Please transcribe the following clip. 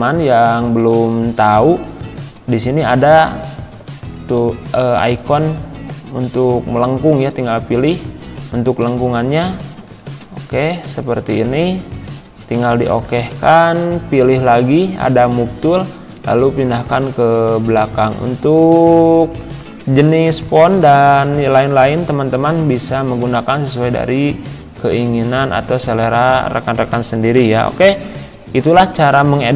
Yang belum tahu, di sini ada tuh icon untuk melengkung ya, tinggal pilih untuk lengkungannya. Oke, seperti ini, tinggal di-OK-kan, pilih lagi, ada move tool, lalu pindahkan ke belakang. Untuk jenis font dan lain-lain, teman-teman bisa menggunakan sesuai dari keinginan atau selera rekan-rekan sendiri ya. Oke, itulah cara mengedit